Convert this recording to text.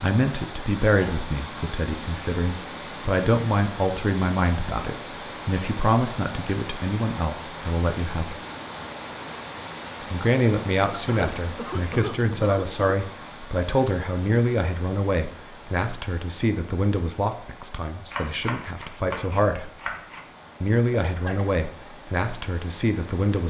"I meant it to be buried with me," said Teddy, considering, "but I don't mind altering my mind about it, and if you promise not to give it to anyone else, I will let you have it." And Granny let me out soon after, and I kissed her and said I was sorry, but I told her how nearly I had run away, and asked her to see that the window was locked next time, so that I shouldn't have to fight so hard. Nearly I had run away, and asked her to see that the window was